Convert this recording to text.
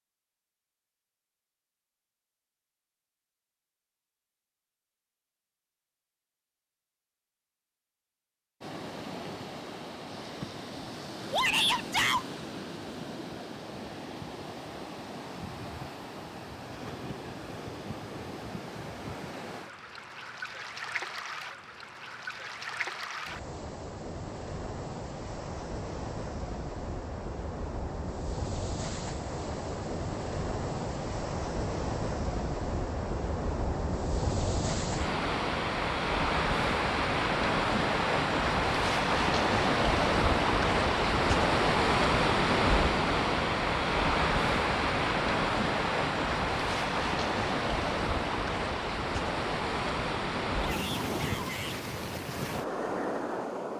What are you doing?